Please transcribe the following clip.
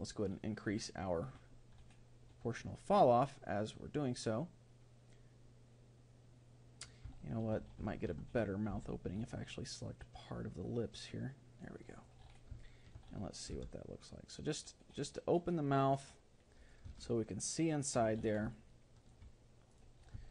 Let's go ahead and increase our proportional fall off as we're doing so. You know what? Might get a better mouth opening if I actually select part of the lips here. There we go. And let's see what that looks like. So just to open the mouth so we can see inside there.